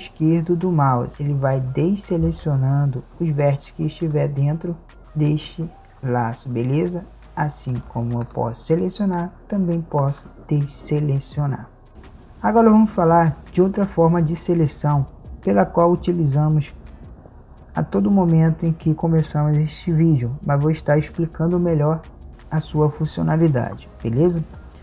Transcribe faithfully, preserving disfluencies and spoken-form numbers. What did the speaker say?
esquerdo do mouse. Ele vai desselecionando os vértices que estiver dentro deste laço, beleza? Assim como eu posso selecionar, também posso desselecionar. Agora vamos falar de outra forma de seleção, pela qual utilizamos a todo momento em que começamos este vídeo, mas vou estar explicando melhor a sua funcionalidade, beleza?